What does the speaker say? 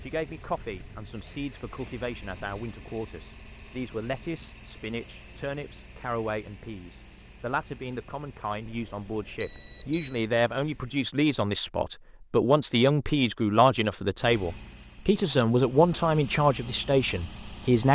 She gave me coffee and some seeds for cultivation at our winter quarters. These were lettuce, spinach, turnips, caraway and peas, the latter being the common kind used on board ship. Usually they have only produced leaves on this spot, but once the young peas grew large enough for the table. Peterson was at one time in charge of this station. He is now